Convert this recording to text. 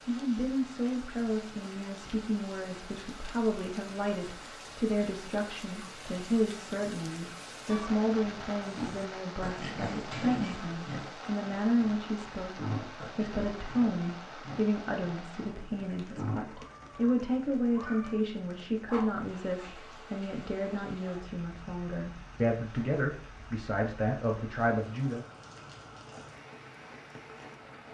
had been so provoking their speaking words which would probably have lighted to their destruction, to his certainly, the smouldering flames within their breast that it threatened him, and the manner in which he spoke was but a tone giving utterance to the pain in his heart. It would take away a temptation which she could not resist, and yet dared not yield to much longer. Gathered together, besides that of the tribe of Judah,